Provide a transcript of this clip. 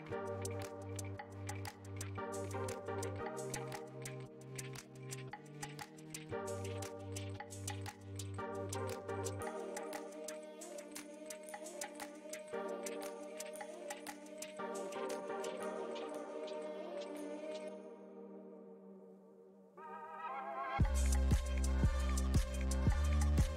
(no speech)